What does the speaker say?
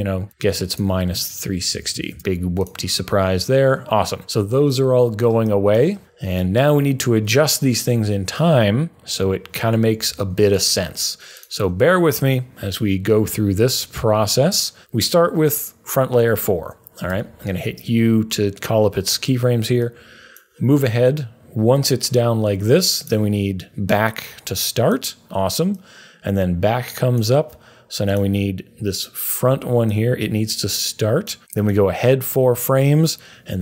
guess it's minus 360. Big whoopty surprise there. Awesome. So those are all going away. And now we need to adjust these things in time so it kind of makes a bit of sense. So bear with me as we go through this process. We start with front layer 4. All right, I'm going to hit U to call up its keyframes here. Move ahead. Once it's down like this, then we need back to start. Awesome. And then back comes up. So now we need this front one here. It needs to start. Then we go ahead 4 frames and